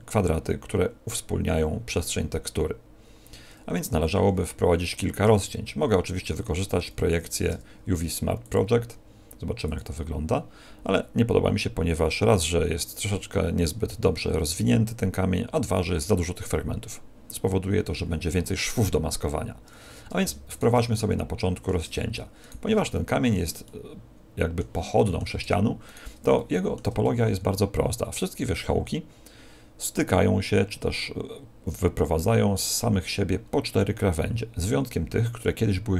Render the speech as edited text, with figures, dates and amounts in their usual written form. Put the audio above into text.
kwadraty, które uwspólniają przestrzeń tekstury. A więc należałoby wprowadzić kilka rozcięć. Mogę oczywiście wykorzystać projekcję UV Smart Project. Zobaczymy, jak to wygląda, ale nie podoba mi się, ponieważ raz, że jest troszeczkę niezbyt dobrze rozwinięty ten kamień, a dwa, że jest za dużo tych fragmentów. Spowoduje to, że będzie więcej szwów do maskowania. A więc wprowadźmy sobie na początku rozcięcia. Ponieważ ten kamień jest jakby pochodną sześcianu, to jego topologia jest bardzo prosta. Wszystkie wierzchołki stykają się, czy też wyprowadzają z samych siebie po 4 krawędzie, z wyjątkiem tych, które kiedyś były